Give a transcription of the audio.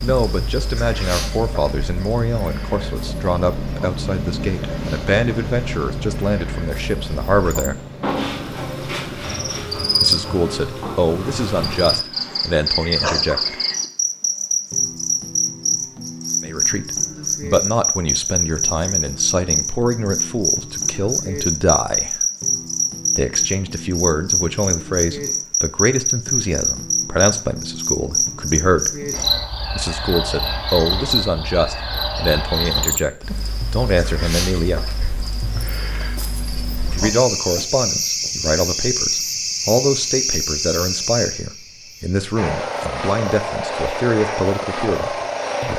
No, but just imagine our forefathers in Morion in corselets drawn up outside this gate, and a band of adventurers just landed from their ships in the harbor there. Mrs. Gould said, "Oh, this is unjust," and Antonia interjected, "May retreat, but not when you spend your time in inciting poor ignorant fools to kill and to die." They exchanged a few words, of which only the phrase, "the greatest enthusiasm," pronounced by Mrs. Gould, could be heard. Mrs. Gould said, "Oh, this is unjust," and Antonia interjected, "Don't answer him, Emilia. You read all the correspondence, you write all the papers, all those state papers that are inspired here, in this room, of blind deference to a theory of political purity, you